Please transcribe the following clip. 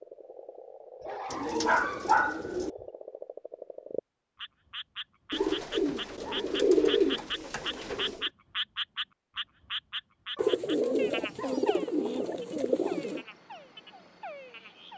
(no speech)